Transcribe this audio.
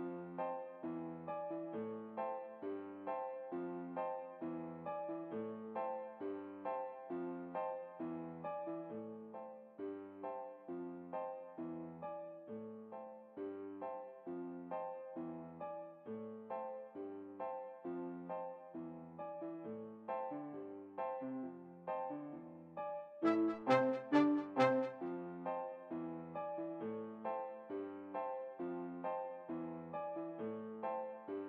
(no speech)